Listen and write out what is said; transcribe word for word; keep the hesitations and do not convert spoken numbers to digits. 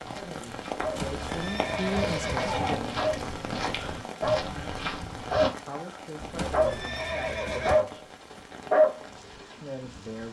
That is there.